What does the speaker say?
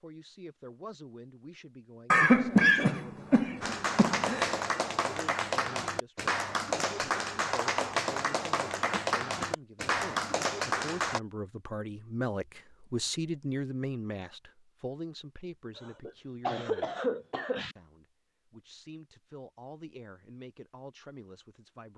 For you see, if there was a wind, we should be going The fourth member of the party, Melik, was seated near the mainmast, folding some papers in a peculiar manner, sound, which seemed to fill all the air and make it all tremulous with its vibration.